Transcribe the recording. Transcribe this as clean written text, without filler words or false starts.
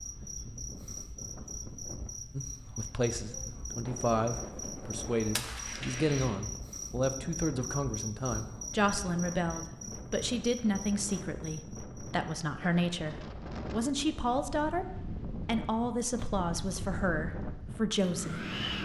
With places 25 persuaded, he's getting on. We'll have 2/3 of Congress in time. Jocelyn rebelled, but she did nothing secretly. That was not her nature. Wasn't she Paul's daughter? And all this applause was for her, for Josie.